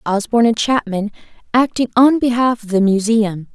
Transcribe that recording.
Osborne and Chapman, acting on behalf of the museum.